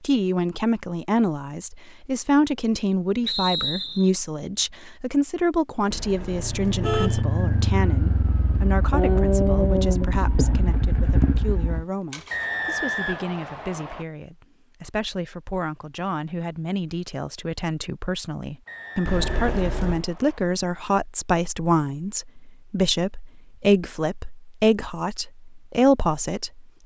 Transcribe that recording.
Tea, when chemically analyzed, is found to contain woody fiber, mucilage, a considerable quantity of the astringent principle, or tannin, a narcotic principle which is perhaps connected with a peculiar aroma. This was the beginning of a busy period, especially for poor Uncle John, who had many details to attend to personally. Composed partly of fermented liquors are hot spiced wines, bishop, egg flip, egg hot, ale posset,